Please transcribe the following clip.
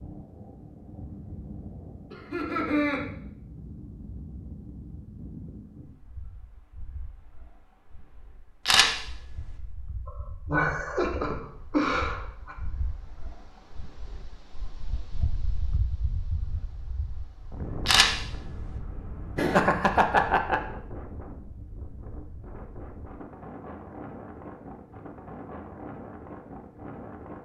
(no speech)